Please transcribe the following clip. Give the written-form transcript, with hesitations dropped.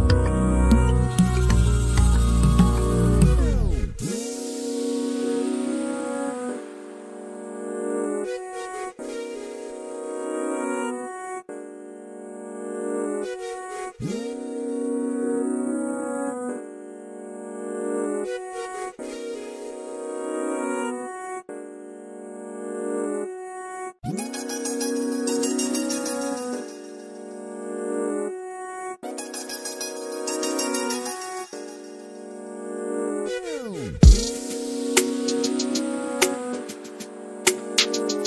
(no speech)